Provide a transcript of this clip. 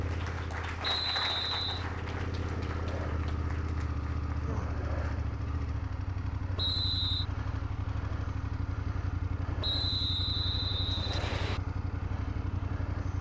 (no speech)